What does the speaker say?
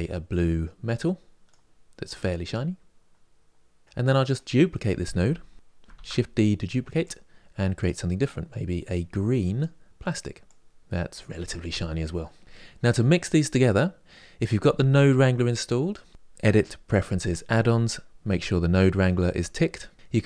a blue metal that's fairly shiny. And then I'll just duplicate this node, Shift D to duplicate, and create something different, maybe a green plastic. That's relatively shiny as well. Now to mix these together, if you've got the Node Wrangler installed, Edit, Preferences, Add-ons, make sure the Node Wrangler is ticked.